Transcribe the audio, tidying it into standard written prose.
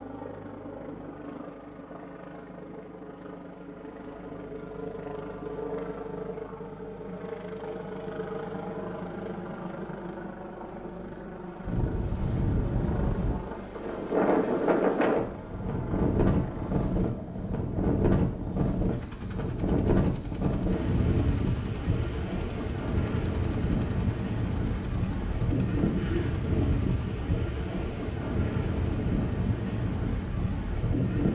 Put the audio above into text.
(no speech)